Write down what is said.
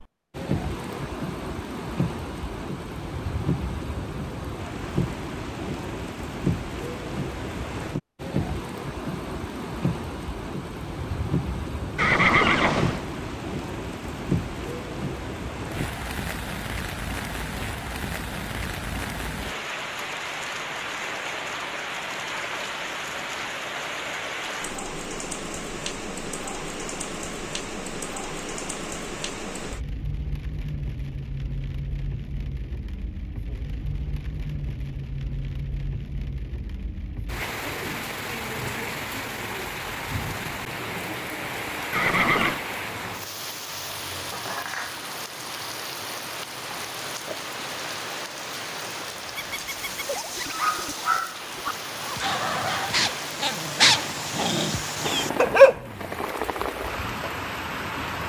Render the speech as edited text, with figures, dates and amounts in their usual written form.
(no speech)